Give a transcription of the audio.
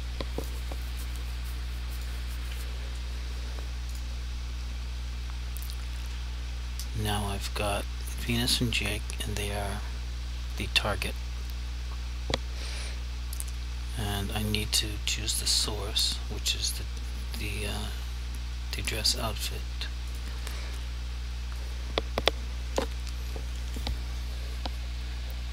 Now I've got Venus and Jake, and they are the target. And I need to choose the source, which is the dress outfit.